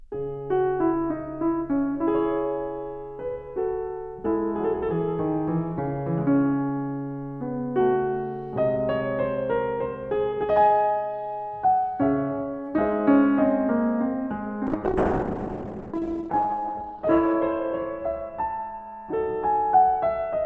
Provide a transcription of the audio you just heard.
(no speech)